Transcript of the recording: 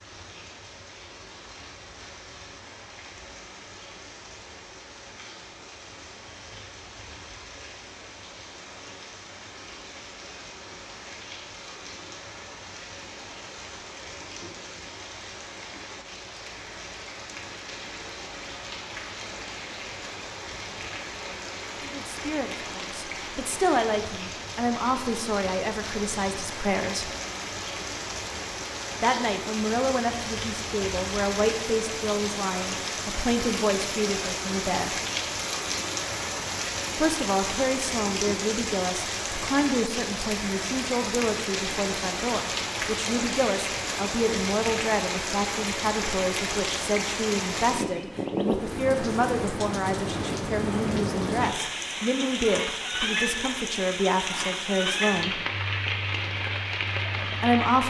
Spirit, of course. But still I like him, and I'm awfully sorry I ever criticized his prayers. That night, when Marilla went up to the piece of gable where a white-faced girl was lying, a plaintive voice greeted her from the bed. First of all, Carrie Sloane dared Ruby Gillis to climb to a certain point in the huge old willow tree before the front door, which Ruby Gillis, albeit in mortal dread of the flapping caterpillars with which said tree was infested, and with the fear of her mother before her eyes as she should tear her new and dress, nimbly did, to the discomfiture of the aforesaid Carrie Sloane. And I'm